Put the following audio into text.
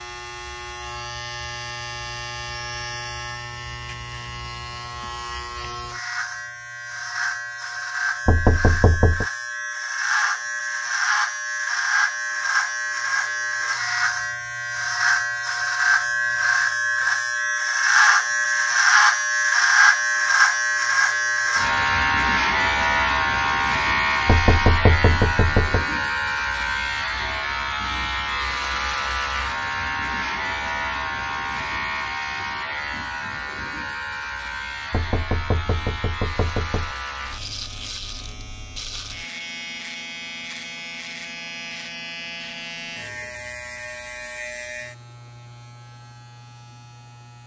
(no speech)